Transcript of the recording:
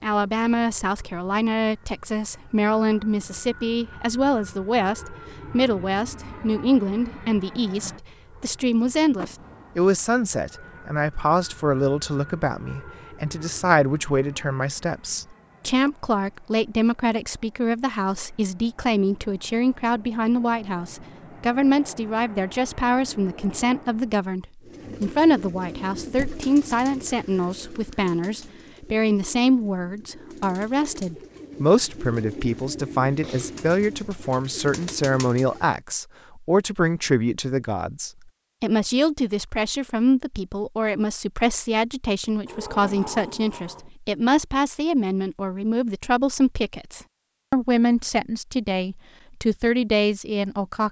Alabama, South Carolina, Texas, Maryland, Mississippi, as well as the West, Middle West, New England, and the East, the stream was endless. It was sunset, and I paused for a little to look about me and to decide which way to turn my steps. Champ Clark, late Democratic Speaker of the House, is declaiming to a cheering crowd behind the White House. Governments derive their just powers from the consent of the governed. In front of the White House, 13 silent sentinels with banners bearing the same words are arrested. Most primitive peoples defined it as failure to perform certain ceremonial acts or to bring tribute to the gods. It must yield to this pressure from the people, or it must suppress the agitation which was causing such interest. It must pass the amendment or remove the troublesome pickets. Women sentenced today to 30 days in Occoquan,